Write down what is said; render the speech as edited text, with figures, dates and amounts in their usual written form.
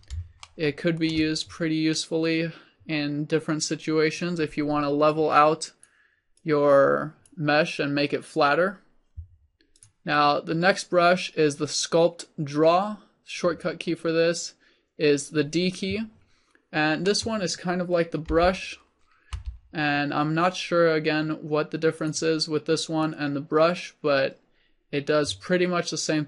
it could be used pretty usefully in different situations. If you want to level out your mesh and make it flatter. Now the next brush is the Sculpt Draw. Shortcut key for this is the D key, and this one is kind of like the brush, and I'm not sure again what the difference is with this one and the brush, but it does pretty much the same